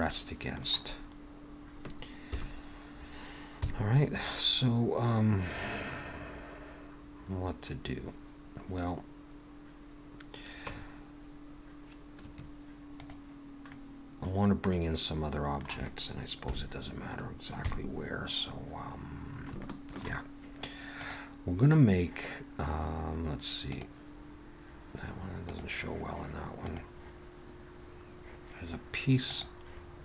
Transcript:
rest against. Alright, so, what to do? Well, I want to bring in some other objects, and I suppose it doesn't matter exactly where, so, yeah. We're going to make, let's see, that one doesn't show well in that one. There's a piece